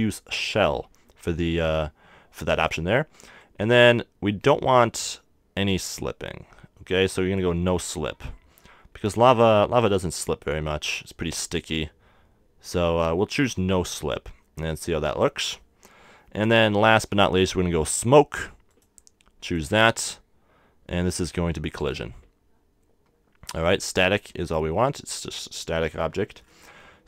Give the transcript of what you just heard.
use shell for the for that option there. And then we don't want any slipping. Okay, so we're gonna go no slip, because lava doesn't slip very much. It's pretty sticky. So we'll choose no slip and see how that looks. And then last but not least, we're gonna go smoke. Choose that, and this is going to be collision. All right, static is all we want. It's just a static object.